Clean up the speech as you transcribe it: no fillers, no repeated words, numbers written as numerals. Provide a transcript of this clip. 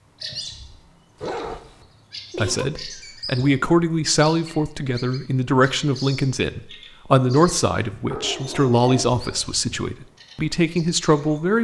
I said, and we accordingly sallied forth together in the direction of Lincoln's Inn, on the north side of which Mr. Lawley's office was situated, be taking his trouble very